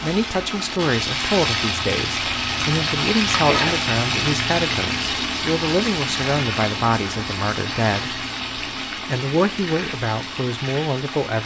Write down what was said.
Many touching stories are told of these days, and of the meetings held underground in these catacombs, where the living were surrounded by the bodies of the martyred dead. And the war he wrote about grows more wonderful every